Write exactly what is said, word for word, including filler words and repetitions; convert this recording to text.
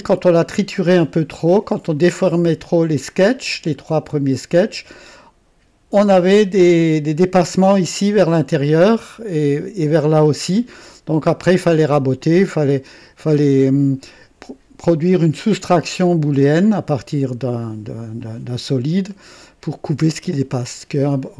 Quand on l'a trituré un peu trop, quand on déformait trop les sketchs, les trois premiers sketchs, on avait des, des dépassements ici vers l'intérieur et, et vers là aussi. Donc après, il fallait raboter, il fallait, fallait hum, pr produire une soustraction booléenne à partir d'un solide pour couper ce qui dépasse.